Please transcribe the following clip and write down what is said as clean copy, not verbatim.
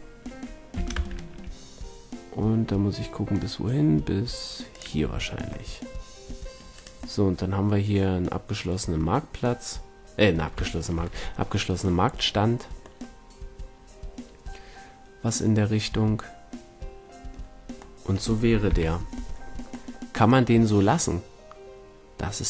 Und da muss ich gucken, bis wohin? Bis hier wahrscheinlich. So, und dann haben wir hier einen abgeschlossenen Marktplatz. Abgeschlossenen Marktstand. Was in der Richtung. Und so wäre der. Kann man den so lassen? Das ist